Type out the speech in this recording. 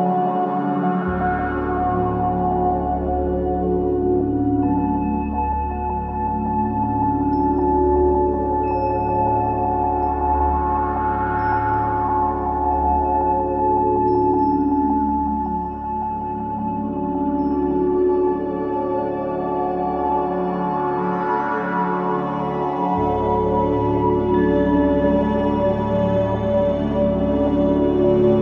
(no speech)